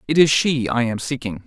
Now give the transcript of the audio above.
It is she I am seeking.